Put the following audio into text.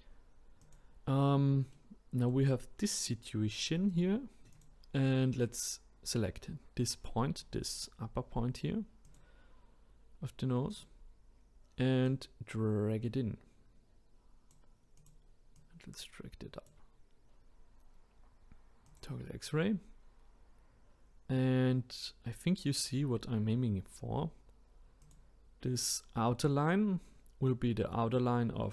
Now we have this situation here, and let's select this point, this upper point here of the nose, and drag it in. And let's drag it up. Toggle X-ray, and I think you see what I'm aiming for. This outer line will be the outer line of